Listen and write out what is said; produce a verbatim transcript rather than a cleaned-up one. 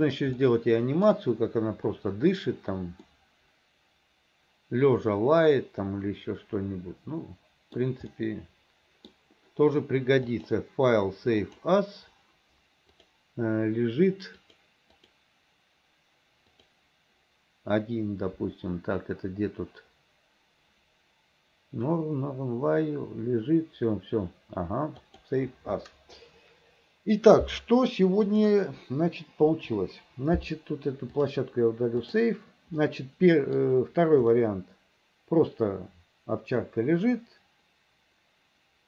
Можно еще сделать и анимацию, как она просто дышит, там, лежа лает, там, или еще что-нибудь. Ну, в принципе, тоже пригодится. Файл Save As э, лежит один, допустим, так, это где тут? Normal лежит, все, все, ага, Save As. Итак, что сегодня, значит, получилось? Значит, тут эту площадку я удалю Save. Значит, пер, э, второй вариант. Просто овчарка лежит.